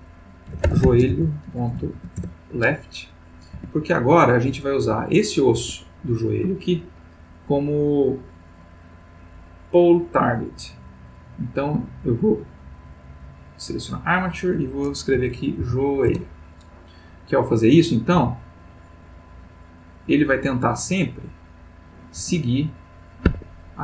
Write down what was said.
joelho.left, porque agora a gente vai usar esse osso do joelho aqui como pole target. Então eu vou selecionar armature e vou escrever aqui joelho. Que ao fazer isso, então, ele vai tentar sempre seguir